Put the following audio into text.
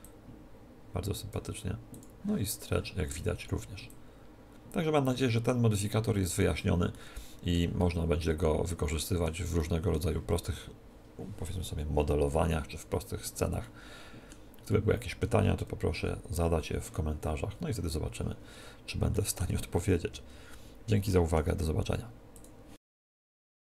Bardzo sympatycznie. No i stretch, jak widać, również. Także mam nadzieję, że ten modyfikator jest wyjaśniony i można będzie go wykorzystywać w różnego rodzaju prostych, powiedzmy sobie, modelowaniach, czy w prostych scenach. Gdyby były jakieś pytania, to poproszę zadać je w komentarzach, no i wtedy zobaczymy, czy będę w stanie odpowiedzieć. Dzięki za uwagę, do zobaczenia.